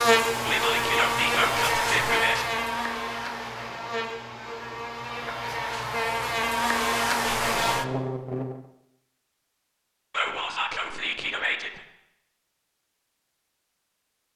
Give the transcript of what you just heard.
(no speech)